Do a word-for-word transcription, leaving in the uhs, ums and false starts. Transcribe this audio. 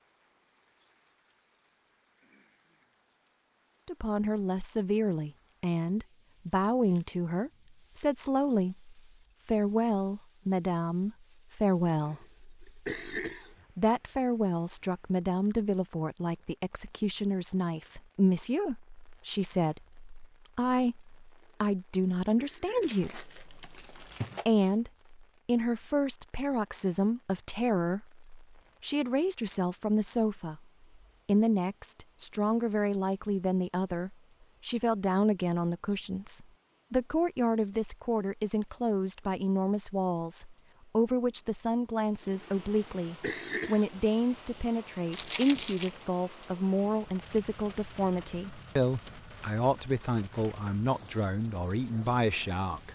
upon her less severely, and, bowing to her, said slowly, "Farewell, Madame, farewell." That farewell struck Madame de Villefort like the executioner's knife. "Monsieur," she said, I, I do not understand you." And, in her first paroxysm of terror, she had raised herself from the sofa. In the next, stronger very likely than the other, she fell down again on the cushions. The courtyard of this quarter is enclosed by enormous walls, over which the sun glances obliquely when it deigns to penetrate into this gulf of moral and physical deformity. Still, I ought to be thankful I'm not drowned or eaten by a shark.